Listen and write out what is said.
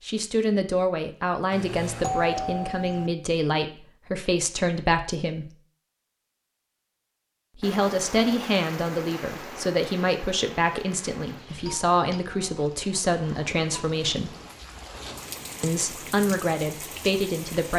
She stood in the doorway, outlined against the bright incoming midday light, her face turned back to him. He held a steady hand on the lever, so that he might push it back instantly if he saw in the crucible too sudden a transformation. Unregretted, faded into the bright